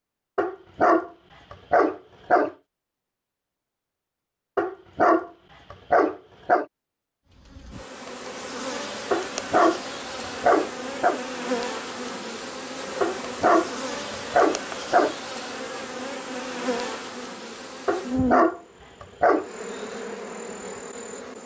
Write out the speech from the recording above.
(no speech)